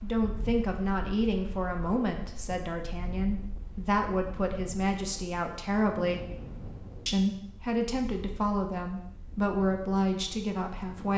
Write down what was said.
"Don't think of not eating for a moment," said D'Artagnan; "that would put his majesty out terribly." Had attempted to follow them, but were obliged to give up half way.